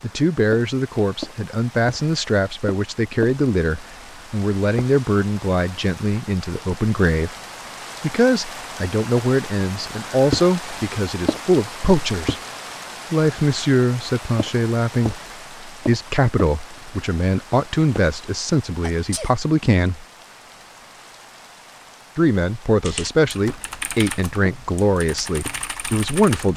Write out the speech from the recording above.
The two bearers of the corpse had unfastened the straps by which they carried the litter, and were letting their burden glide gently into the open grave. Because I don't know where it ends, and also because it is full of poachers. Life, monsieur, said Planchet, laughing, is capital, which a man ought to invest as sensibly as he possibly can. 3 men, Porthos especially, ate and drank gloriously. It was wonderful